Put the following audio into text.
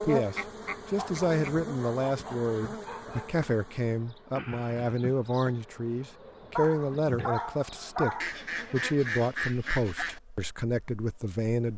Yes, just as I had written the last word, a Kafir came up my avenue of orange trees, carrying a letter in a cleft stick, which he had brought from the post, connected with the vein